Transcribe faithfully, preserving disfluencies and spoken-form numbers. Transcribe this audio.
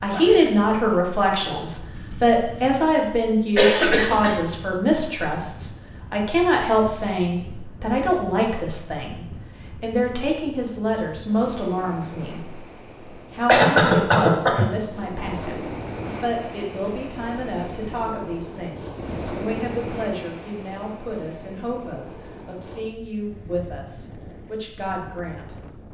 I heeded not her reflections, but as I have been used causes for mistrusts, I cannot help saying that I don't like this thing, and their taking his letters most alarms me. How easy it was they missed my packet. But it will be time enough to talk of these things, when we have the pleasure you now put us in hope of, of seeing you with us, which God grant.